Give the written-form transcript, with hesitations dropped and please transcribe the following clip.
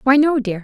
Why no, dear.